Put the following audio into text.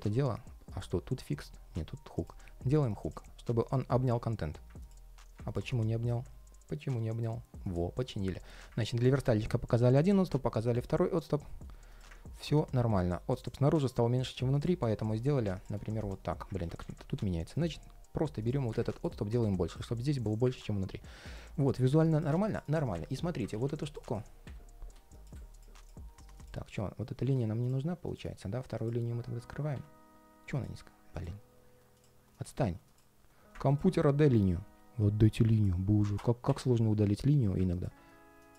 это дело. А что, тут фикс? Нет, тут хук. Делаем хук, чтобы он обнял контент. А почему не обнял? Почему не обнял? Во, починили. Значит, для вертолетика показали один отступ, показали второй отступ. Все нормально. Отступ снаружи стал меньше, чем внутри, поэтому сделали, например, вот так. Блин, так тут меняется. Значит, просто берем вот этот отступ, делаем больше, чтобы здесь был больше, чем внутри. Вот, визуально нормально? Нормально. И смотрите, вот эту штуку. Так, что, вот эта линия нам не нужна, получается, да? Вторую линию мы тогда скрываем. Что она низко? Блин. Отстань. Компьютер, отдай линию. Отдайте линию. Боже, как сложно удалить линию иногда.